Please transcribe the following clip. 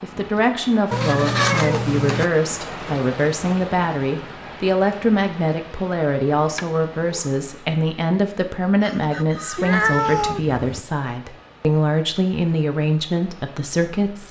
If the direction of flow of current be reversed by reversing the battery, the electromagnetic polarity also reverses and the end of the permanent magnet swings over to the other side. Largely in the arrangement of the circuits